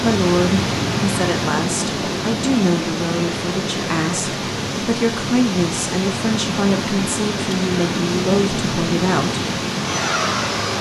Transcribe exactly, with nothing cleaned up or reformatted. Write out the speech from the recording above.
My lord, he said at last, I do know the road for which you ask, but your kindness and the friendship I have conceived for you make me loath to point it out.